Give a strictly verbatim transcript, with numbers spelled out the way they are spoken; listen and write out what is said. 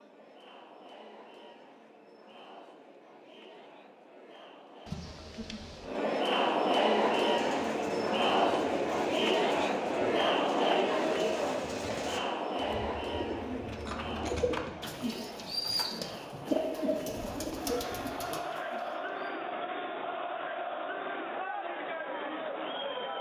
(no speech)